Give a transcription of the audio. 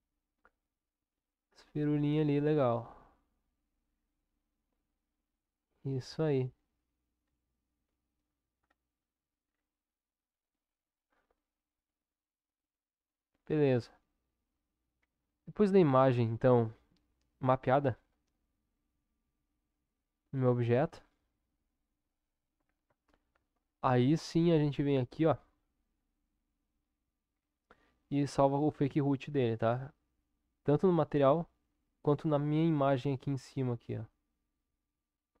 As firulinhas ali, legal. Isso aí. Beleza. Depois da imagem, então, mapeada no meu objeto. Aí sim a gente vem aqui, ó. E salva o fake root dele, tá? Tanto no material, quanto na minha imagem aqui em cima, aqui, ó.